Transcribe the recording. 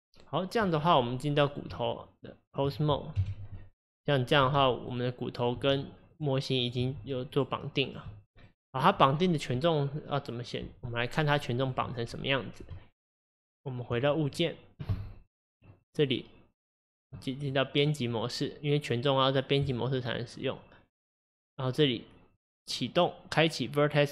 好，这样的话，我们进到骨头的 pose mode， 像这样的话，我们的骨头跟模型已经有做绑定了。好，它绑定的权重要怎么选？我们来看它权重绑成什么样子。我们回到物件，这里进到编辑模式，因为权重要在编辑模式才能使用。然后这里启动，开启 Vertex